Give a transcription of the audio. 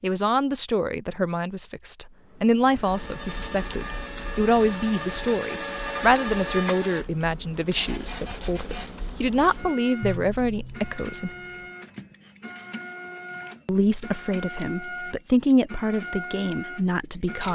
It was on the story that her mind was fixed, and in life also, he suspected, it would always be the story, rather than its remoter imaginative issues that pulled her. He did not believe there were ever any echoes in least afraid of him, but thinking it part of the game not to be caught.